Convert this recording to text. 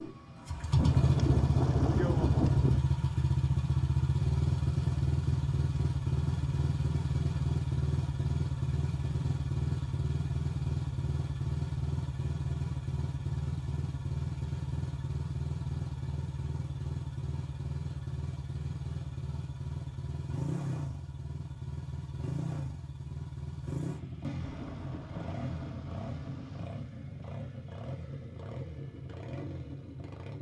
(no speech)